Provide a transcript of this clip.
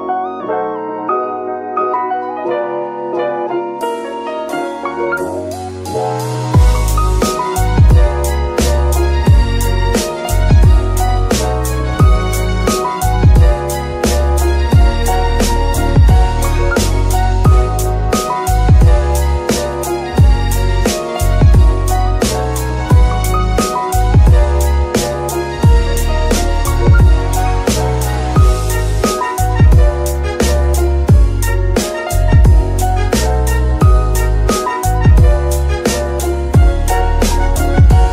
(no speech)